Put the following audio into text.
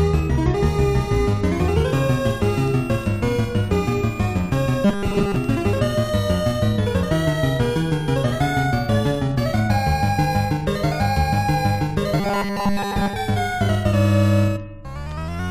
(no speech)